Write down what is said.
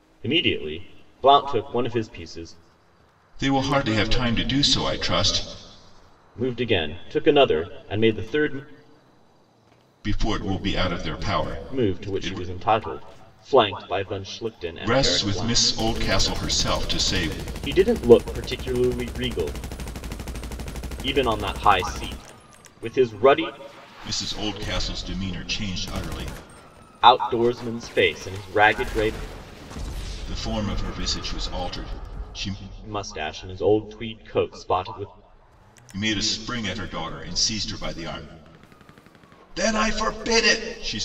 Immediately, Blount took one of his pieces. They will hardly have time to do so, I trust. Moved again, took another, and made the third before it will be out of their power. Move to which he was entitled, flanked by von Schlichten and rests with Miss Oldcastle herself to save. He didn't look particularly regal, even on that high seat. With his ruddy, Mrs. Oldcastle's demeanor changed utterly. Outdoorsman's face and his ragged gray. The form of her visage was altered. She mustache and his old tweed coat spotted with. He made a spring at her daughter and seized her by the arm. "Then I forbid it!" she